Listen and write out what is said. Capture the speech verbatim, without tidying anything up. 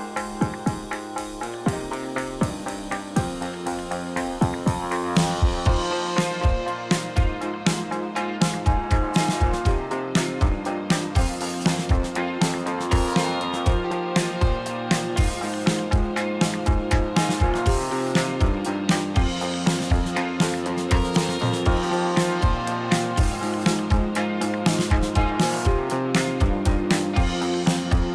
(no speech)